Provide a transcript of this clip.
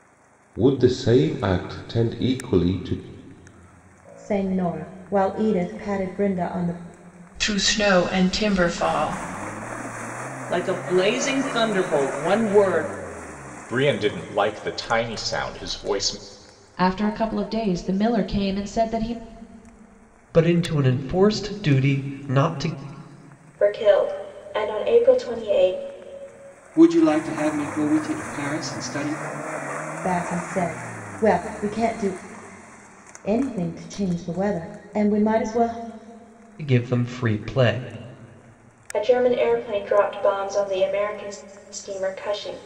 Would the same act tend equally to... sang Nora, while Edith patted Brenda on the... through snow and timber fall. Like a blazing thunderbolt, one word. Brian didn't like the tiny sound his voice... After a couple of days, the miller came and said that he... but into an enforced duty not to... were killed, and on April 28th... Would you like to have me go with you to Paris and study? Back and said, well, we can't do anything to change the weather, and we might as well... give them free play. A German airplane dropped bombs on the American steamer Cushing.